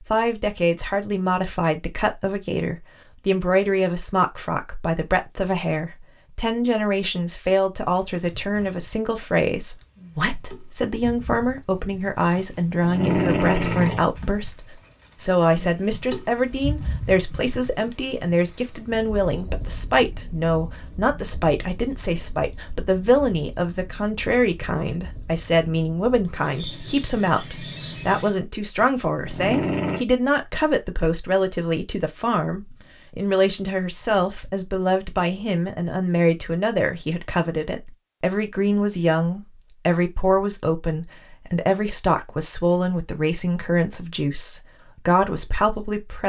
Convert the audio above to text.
5 decades hardly modified the cut of a gaiter, the embroidery of a smock frock by the breadth of a hair. 10 generations failed to alter the turn of a single phrase. "What?" said the young farmer, opening her eyes and drawing in her breath for an outburst. "So I said, Mistress Everdene, there's places empty and there's gifted men willing, but the spite, no, not the spite, I didn't say spite, but the villainy of the contrary kind, I said, meaning womankind, keeps 'em out. That wasn't too strong for her, say?" He did not covet the post relatively to the farm. In relation to herself, as beloved by him and unmarried to another, he had coveted it. Every green was young, every pore was open, and every stalk was swollen with the racing currents of juice. God was palpably present